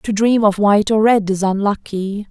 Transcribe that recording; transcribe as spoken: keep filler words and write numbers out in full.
To dream of white or red is unlucky.